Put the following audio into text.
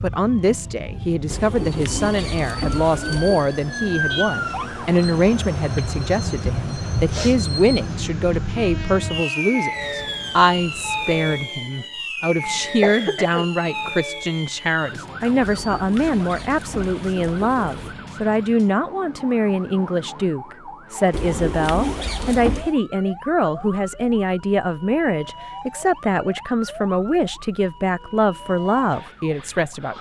But on this day, he had discovered that his son and heir had lost more than he had won, and an arrangement had been suggested to him that his winnings should go to pay Percival's losings. I spared him out of sheer downright Christian charity. I never saw a man more absolutely in love. But I do not want to marry an English duke, said Isabel, and I pity any girl who has any idea of marriage except that which comes from a wish to give back love for love. He had expressed about